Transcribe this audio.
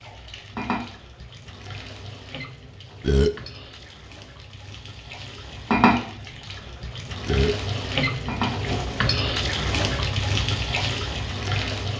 (no speech)